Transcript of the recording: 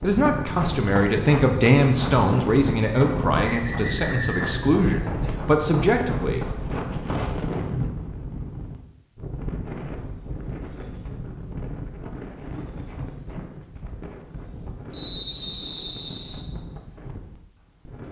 It is not customary to think of damned stones raising an outcry against a sentence of exclusion, but subjectively,